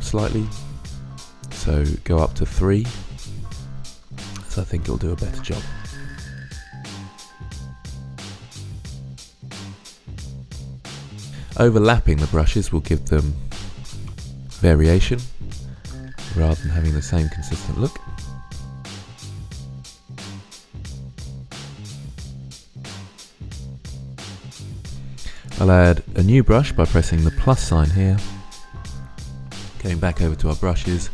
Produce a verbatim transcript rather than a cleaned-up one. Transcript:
slightly. So go up to three, so I think it'll do a better job. Overlapping the brushes will give them variation rather than having the same consistent look. I'll add a new brush by pressing the plus sign here, going back over to our brushes,